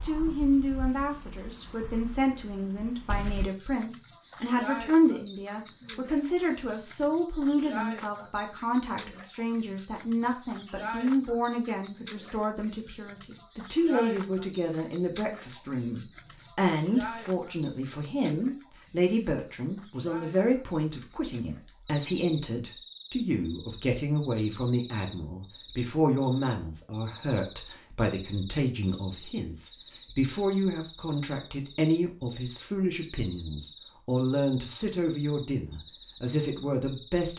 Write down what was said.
2 Hindu ambassadors who had been sent to England by a native prince and had returned to India were considered to have so polluted themselves by contact with strangers that nothing but being born again could restore them to purity. The 2 ladies were together in the breakfast room, and, fortunately for him, Lady Bertram was on the very point of quitting it as he entered. To you of getting away from the Admiral before your manners are hurt by the contagion of his, before you have contracted any of his foolish opinions, or learned to sit over your dinner as if it were the best